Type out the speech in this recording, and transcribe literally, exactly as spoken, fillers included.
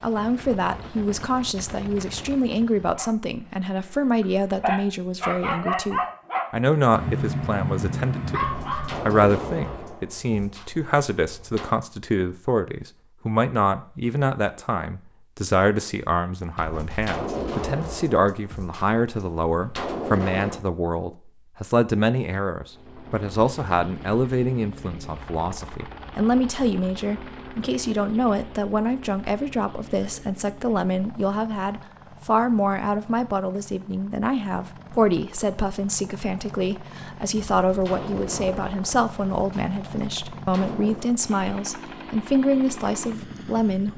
Allowing for that, he was conscious that he was extremely angry about something, and had a firm idea that the Major was very angry too. I know not if his plan was attended to. I rather think it seemed too hazardous to the constituted authorities, who might not, even at that time, desire to see arms in Highland hands. The tendency to argue from the higher to the lower, from man to the world, has led to many errors, but has also had an elevating influence on philosophy. And let me tell you, Major, in case you don't know it, that when I've drunk every drop of this and sucked the lemon, you'll have had far more out of my bottle this evening than I have. Forty, said Puffin sycophantically, as he thought over what he would say about himself when the old man had finished. A moment wreathed in smiles, and fingering the slice of lemon